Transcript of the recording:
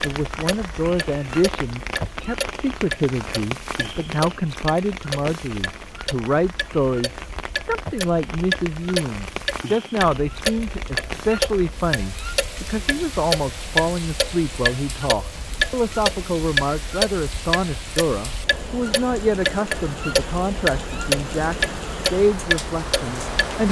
It was one of Dora's ambitions, kept secret hitherto, but now confided to Marjorie, to write stories, something like Mrs. Ewing. Just now they seemed especially funny, because he was almost falling asleep while he talked. Philosophical remarks rather astonished Dora, who was not yet accustomed to the contrast between Jack's stage reflections